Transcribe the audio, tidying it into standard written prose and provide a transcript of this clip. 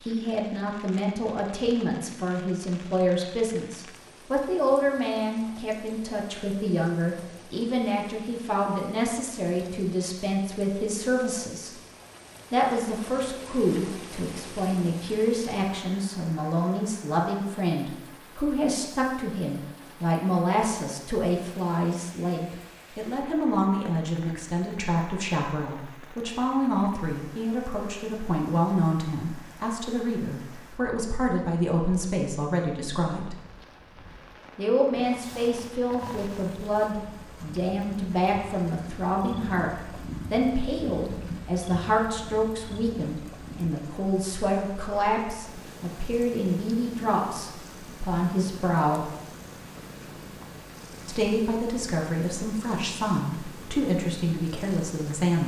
He had not the mental attainments for his employer's business. But the older man kept in touch with the younger, even after he found it necessary to dispense with his services. That was the first clue to explain the curious actions of Maloney's loving friend, who has stuck to him like molasses to a fly's leg. It led him along the edge of an extended tract of chaparral, which, following all three, he had approached at a point well known to him, as to the reader, where it was parted by the open space already described. The old man's face filled with the blood dammed back from the throbbing heart, then paled as the heart strokes weakened and the cold sweat of collapse appeared in beady drops upon his brow. Stayed by the discovery of some fresh sign, too interesting to be carelessly examined,